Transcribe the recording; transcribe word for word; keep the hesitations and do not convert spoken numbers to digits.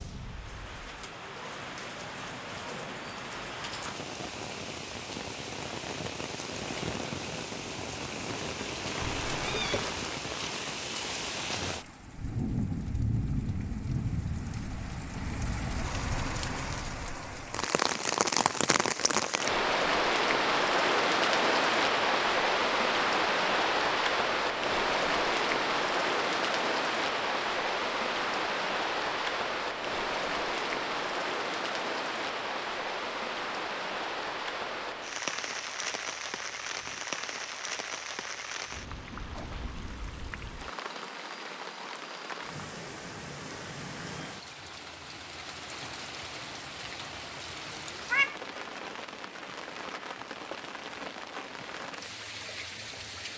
(no speech)